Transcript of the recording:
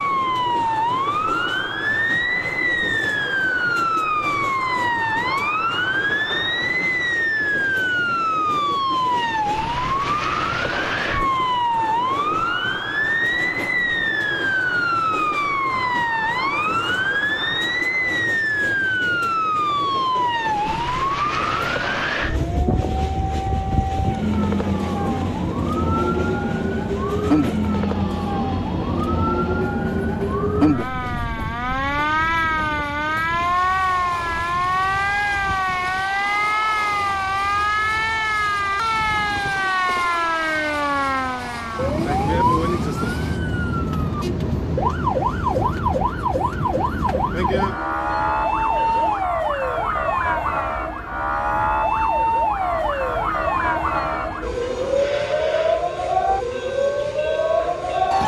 (no speech)